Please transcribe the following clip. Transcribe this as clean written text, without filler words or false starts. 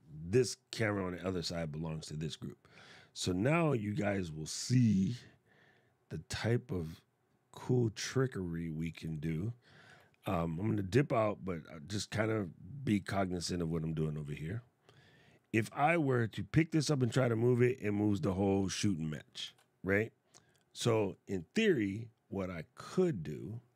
this camera on the other side belongs to this group. So now you guys will see the type of cool trickery we can do. I'm going to dip out, but just kind of be cognizant of what I'm doing over here. If I were to pick this up and try to move it, it moves the whole shoot and match, right? So in theory, what I could do